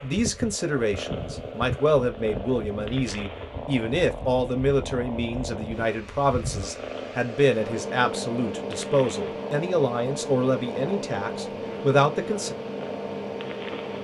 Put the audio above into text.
These considerations might well have made William uneasy, even if all the military means of the United Provinces had been at his absolute disposal. Any alliance or levy any tax without the consent